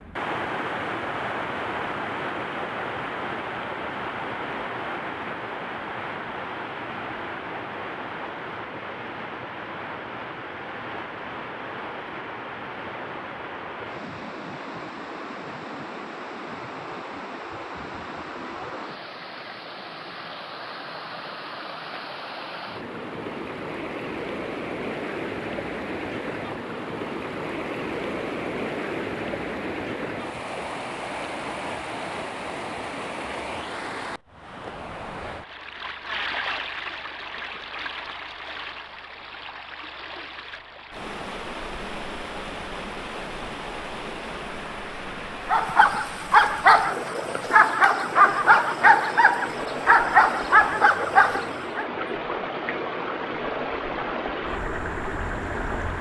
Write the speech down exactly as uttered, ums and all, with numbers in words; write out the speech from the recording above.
(no speech)